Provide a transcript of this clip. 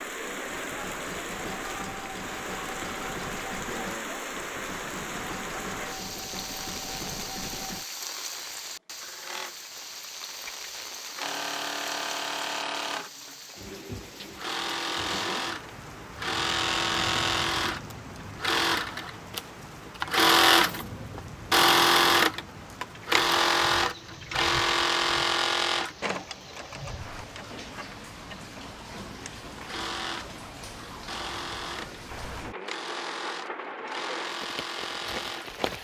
(no speech)